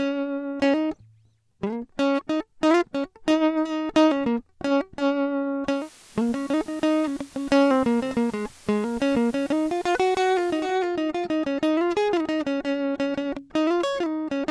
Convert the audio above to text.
(no speech)